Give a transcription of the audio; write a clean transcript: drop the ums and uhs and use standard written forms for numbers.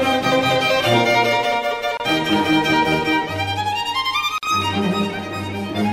(no speech)